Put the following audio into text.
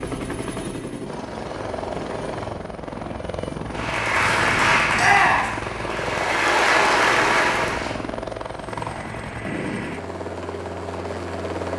(no speech)